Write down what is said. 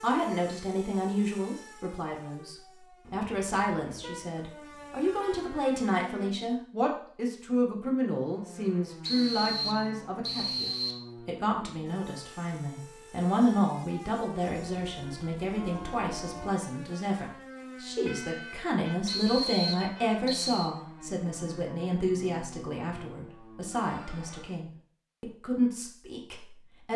"I hadn't noticed anything unusual," replied Rose. After a silence, she said, "Are you going to the play tonight, Felicia?" "What is true of a criminal seems true likewise of a captive." It got to be noticed finally, and one and all redoubled their exertions to make everything twice as pleasant as ever. "She's the cunningest little thing I ever saw," said Mrs. Whitney enthusiastically afterward, aside to Mr. King. "It couldn't speak.